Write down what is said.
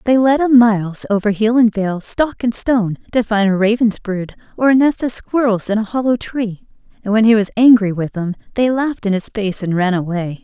They led 'em miles over hill and vale, stalk and stone, to find a raven's brood or a nest of squirrels in a hollow tree. And when he was angry with them, they laughed in his face and ran away.